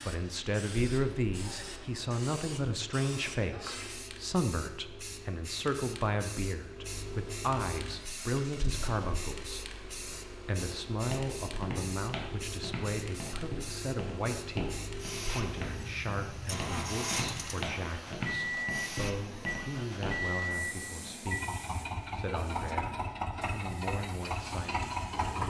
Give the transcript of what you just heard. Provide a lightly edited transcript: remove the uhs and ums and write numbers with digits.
But instead of either of these, he saw nothing but a strange face, sunburnt and encircled by a beard, with eyes brilliant as carbuncles, and a smile upon the mouth which displayed a perfect set of white teeth, pointed and sharp as the wolf's or jackal's. Though he knew that well enough before speaking, said Andrea, becoming more and more excited.